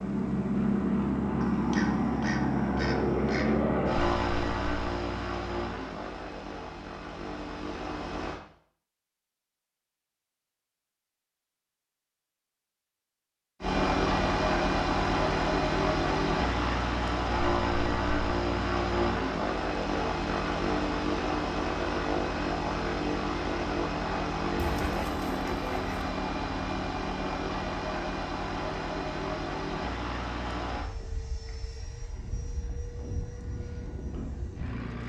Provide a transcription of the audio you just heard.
(no speech)